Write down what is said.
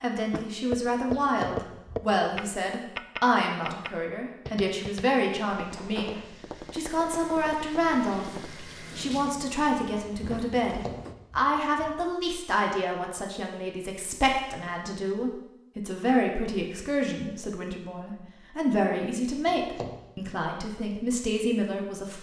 Evidently she was rather wild. Well, he said, I am not a courier, and yet she was very charming to me. She's gone somewhere after Randolph. She wants to try to get him to go to bed. I haven't the least idea what such young ladies expect a man to do. It's a very pretty excursion, said Winterbourne, and very easy to make. Inclined to think Miss Daisy Miller was a